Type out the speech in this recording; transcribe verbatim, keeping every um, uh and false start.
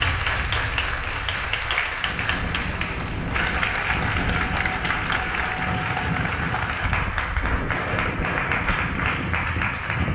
(no speech)